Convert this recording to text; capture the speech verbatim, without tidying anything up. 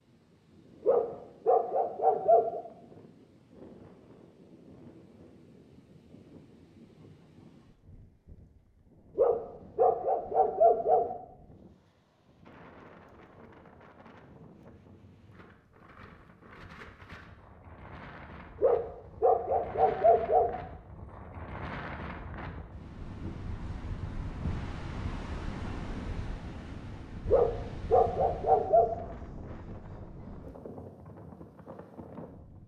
(no speech)